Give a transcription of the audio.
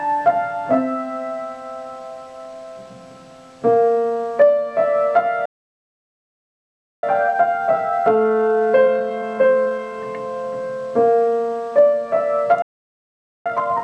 (no speech)